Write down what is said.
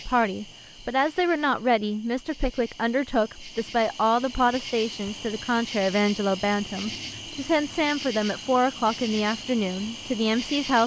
party, but as they were not ready, Mr. Pickwick undertook, despite all the protestations to the contrary of Angelo Bantam, to send Sam for them at 4 o'clock in the afternoon to the M.C.'s house